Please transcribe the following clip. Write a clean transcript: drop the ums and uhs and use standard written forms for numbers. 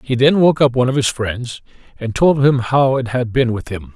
He then woke up one of his friends and told him how it had been with him.